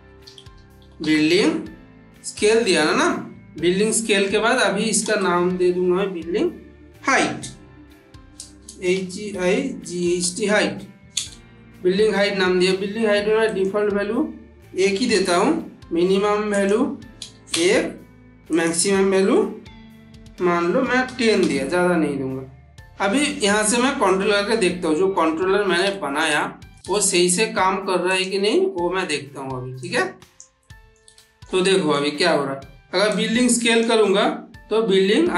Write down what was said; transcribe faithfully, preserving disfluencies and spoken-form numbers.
Building scale दिया ना ना, बिल्डिंग स्केल के बाद अभी इसका नाम दे दूंगा मैं बिल्डिंग हाइट, एच ई आई जी H T height, building height नाम दिया। बिल्डिंग हाइट में डिफॉल्ट वैल्यू एक ही देता हूँ, मिनिमम वैल्यू एक, मैक्सिमम वैल्यू मान लो मैं टेन दिया, ज़्यादा नहीं दूंगा। अभी यहाँ से मैं कंट्रोल करके देखता हूँ जो कंट्रोलर मैंने बनाया वो सही से काम कर रहा है कि नहीं, वो मैं देखता हूँ अभी, ठीक है। तो देखो अभी क्या हो रहा है, अगर बिल्डिंग स्केल करूँगा तो बिल्डिंग